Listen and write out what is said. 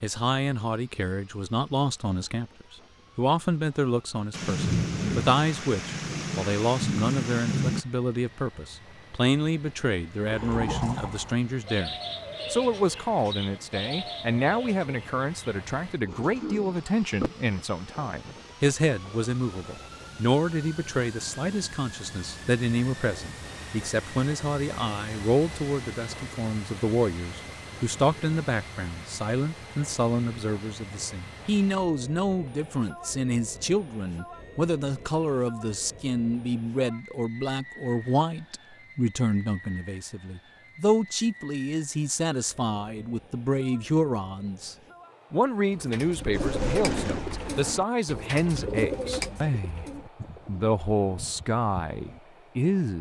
His high and haughty carriage was not lost on his captors, who often bent their looks on his person with eyes which, while they lost none of their inflexibility of purpose, plainly betrayed their admiration of the stranger's daring. So it was called in its day, and now we have an occurrence that attracted a great deal of attention in its own time. His head was immovable, nor did he betray the slightest consciousness that any were present, except when his haughty eye rolled toward the dusky forms of the warriors who stalked in the background, silent and sullen observers of the scene. He knows no difference in his children, whether the color of the skin be red or black or white, returned Duncan evasively, though chiefly is he satisfied with the brave Hurons. One reads in the newspapers of hailstones the size of hens' eggs. Hey, the whole sky is